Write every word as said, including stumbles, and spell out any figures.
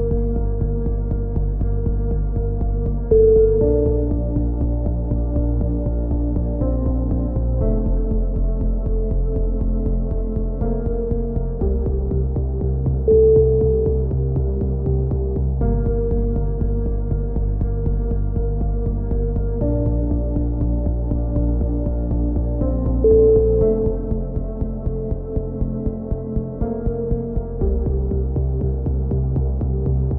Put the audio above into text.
(no speech)